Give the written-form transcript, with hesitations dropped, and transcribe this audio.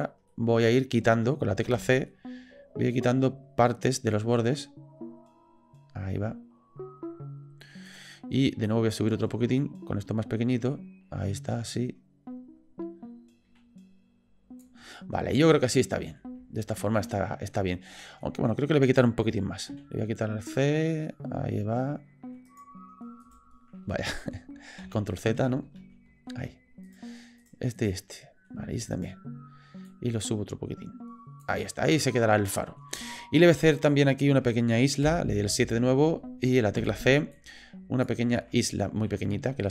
voy a ir quitando, con la tecla C, voy a ir quitando partes de los bordes. Ahí va. Y de nuevo voy a subir otro poquitín, con esto más pequeñito. Ahí está, así. Vale, yo creo que así está bien. De esta forma está bien. Aunque bueno, creo que le voy a quitar un poquitín más. Le voy a quitar el C. Ahí va. Vaya. Control Z, ¿no? Ahí. Este y este. Vale, y este también. Y lo subo otro poquitín. Ahí está. Ahí se quedará el faro. Y le voy a hacer también aquí una pequeña isla. Le doy el 7 de nuevo. Y en la tecla C, una pequeña isla muy pequeñita, que la